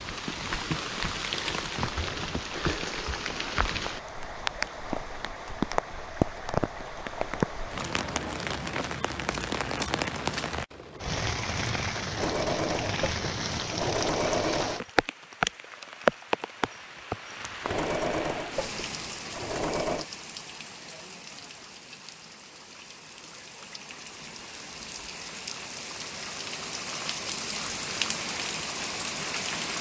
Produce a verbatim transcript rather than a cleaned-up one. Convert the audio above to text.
(no speech)